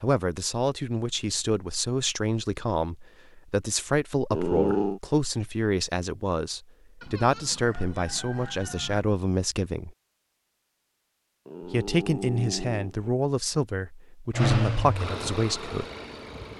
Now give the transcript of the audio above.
However, the solitude in which he stood was so strangely calm that this frightful uproar, close and furious as it was, did not disturb him by so much as the shadow of a misgiving. He had taken in his hand the roll of silver which was in the pocket of his waistcoat.